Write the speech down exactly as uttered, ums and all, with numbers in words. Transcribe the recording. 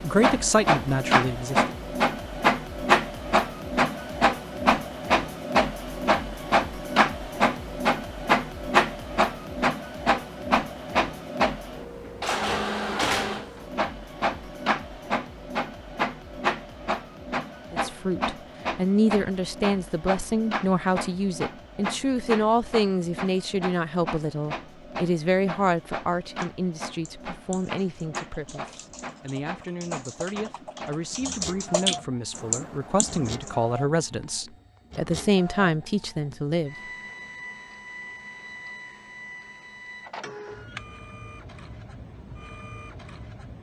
Great excitement naturally existed. Fruit, and neither understands the blessing nor how to use it. In truth, in all things, if nature do not help a little, it is very hard for art and industry to perform anything to purpose. In the afternoon of the thirtieth, I received a brief note from Miss Fuller requesting me to call at her residence. At the same time, teach them to live.